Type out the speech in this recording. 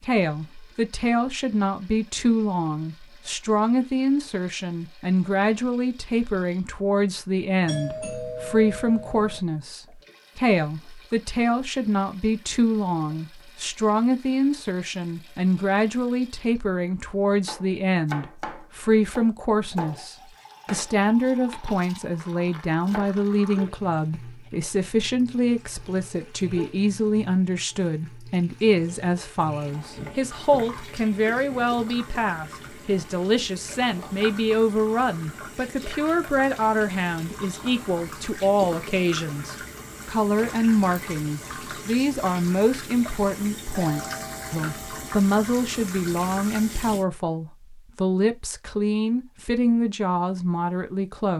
Tail. The tail should not be too long, strong at the insertion and gradually tapering towards the end, free from coarseness. Tail. The tail should not be too long, strong at the insertion and gradually tapering towards the end, free from coarseness. The standard of points as laid down by the leading club is sufficiently explicit to be easily understood, and is as follows. His holt can very well be passed. His delicious scent may be overrun, but the purebred Otterhound is equal to all occasions. Color and markings. These are most important points. The muzzle should be long and powerful, the lips clean, fitting the jaws moderately close.